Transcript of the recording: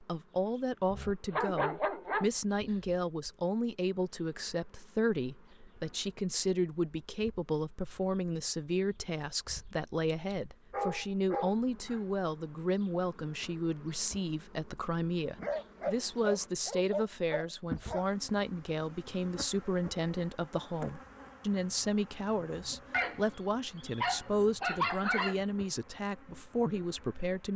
Of all that offered to go, Miss Nightingale was only able to accept 30 that she considered would be capable of performing the severe tasks that lay ahead, for she knew only too well the grim welcome she would receive at the Crimea. This was the state of affairs when Florence Nightingale became the superintendent of the Home. And semi-cowardice left Washington exposed to the brunt of the enemy's attack before he was prepared to